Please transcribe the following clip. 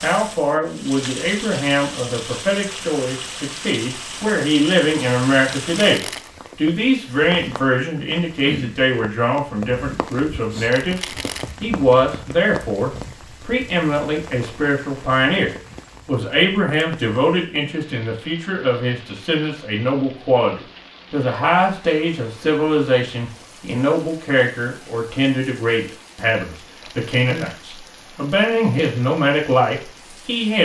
How far would the Abraham of the prophetic stories succeed were he living in America today? Do these variant versions indicate that they were drawn from different groups of narratives? He was, therefore, preeminently a spiritual pioneer. Was Abraham's devoted interest in the future of his descendants a noble quality? Does a high stage of civilization ennoble character or tend to degrade it? Habits. The Canaanites. Abandoning his nomadic life, he had